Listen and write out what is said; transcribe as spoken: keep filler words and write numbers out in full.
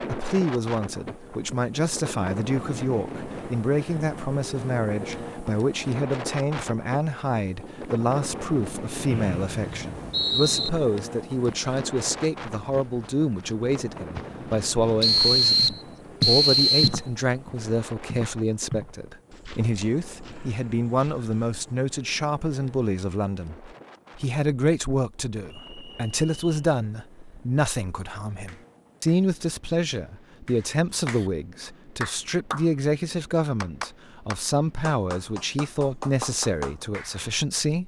A plea was wanted which might justify the Duke of York in breaking that promise of marriage by which he had obtained from Anne Hyde the last proof of female affection. It was supposed that he would try to escape the horrible doom which awaited him by swallowing poison. All that he ate and drank was therefore carefully inspected. In his youth, he had been one of the most noted sharpers and bullies of London. He had a great work to do, and till it was done, nothing could harm him. Seen with displeasure, the attempts of the Whigs to strip the executive government of some powers which he thought necessary to its efficiency